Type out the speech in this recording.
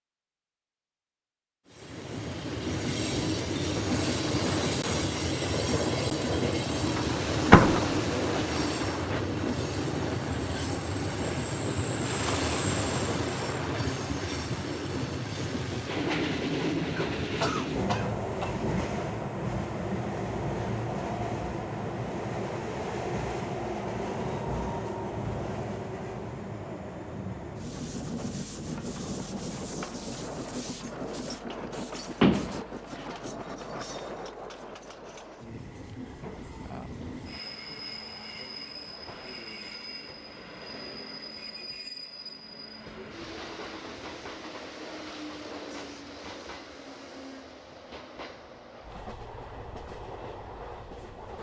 (no speech)